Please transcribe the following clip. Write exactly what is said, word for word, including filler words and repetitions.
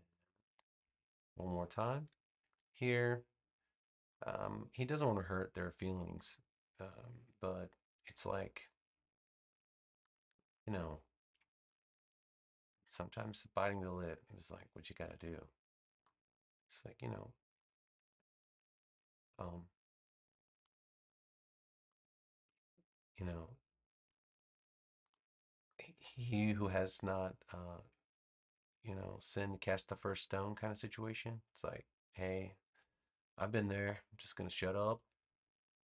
One more time. Here, um, he doesn't want to hurt their feelings, um, but it's like, you know, sometimes biting the lip is like what you gotta do. It's like, you know, um, you know, he who has not, uh, you know, sinned, cast the first stone kind of situation. It's like, hey, I've been there. I'm just gonna shut up